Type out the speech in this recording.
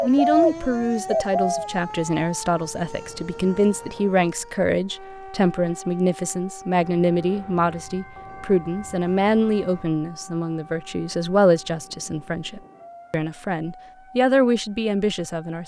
We need only peruse the titles of chapters in Aristotle's Ethics to be convinced that he ranks courage, temperance, magnificence, magnanimity, modesty, prudence, and a manly openness among the virtues, as well as justice and friendship. And a friend, the other we should be ambitious of in our